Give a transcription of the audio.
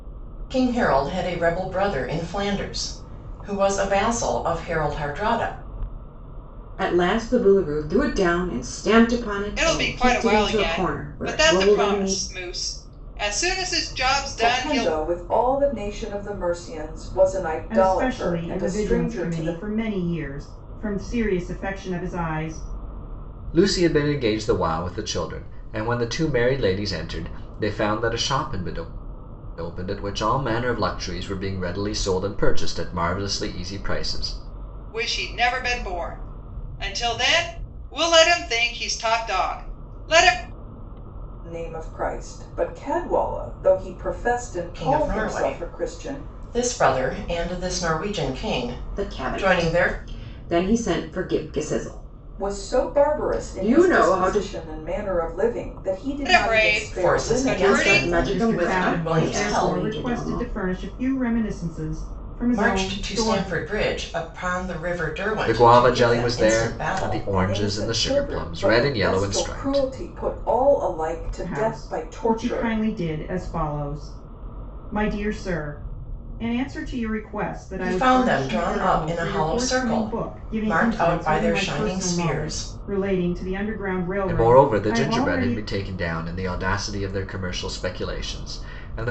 King Harold had a rebel brother in Flanders, who was a vassal of Harold Hardrada. At last the Boolooroo threw it down and stamped upon it. It'll be quite a while again, but that's a promise, Moose. As soon as his job's done, he'll... with all the nation of the Mercians, was an idolater and a stranger to me for many years, from the serious affection of his eyes. Lucy had been engaged the while with the children, and when the two married ladies entered, they found that a shop had been opened at which all manner of luxuries were being readily sold and purchased at marvelously easy prices. Wish he'd never been born. Until then, we'll let him think he's top dog. Let him... name of Christ. But Cadwalla, though he professed and called himself a Christian, this brother and this Norwegian king, the cabinet, joining there, then he sent for Ghibgisizzle, was so barbarous in his disposition and manner of living that he did not even spare forces against that magicum without willing to tell. Requested to furnish a few reminiscences from his marched to Stamford Bridge upon the River Derwent. The guava jelly was there, and the oranges and the sugar plums, red and yellow and striped. Cruelty put all alike to death by torture. He kindly did as follows. My dear sir, in answer to your request that I found them drawn up in a hollow circle, marked out by their shining spears, relating to the Underground Railroad. And moreover, the gingerbread had been taken down in the audacity of their commercial speculations,